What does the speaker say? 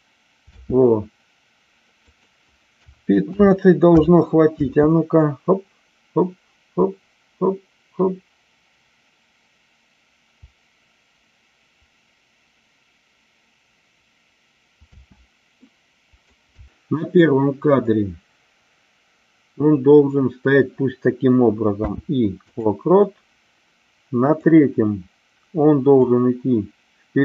Вот. 15 должно хватить. А ну-ка. Хоп, хоп, хоп, хоп, хоп. На первом кадре он должен стоять пусть таким образом и локрот. На третьем он должен идти